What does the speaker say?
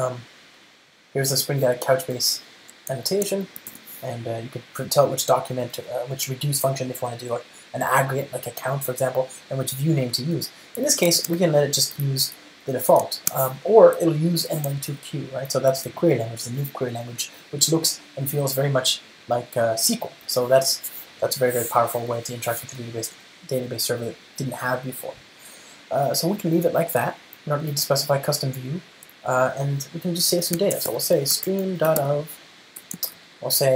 Here's a Spring Data Couchbase annotation, and you can tell it which document, which reduce function if you want to do an aggregate, like a count, for example, and which view name to use. In this case, we can let it just use the default, or it'll use N12Q, right? So that's the query language, the new query language, which looks and feels very much like SQL. So that's a very, very powerful way to interact with the database server that didn't have before. So we can leave it like that. We don't need to specify custom view, and we can just save some data. So we'll say stream.of, we'll say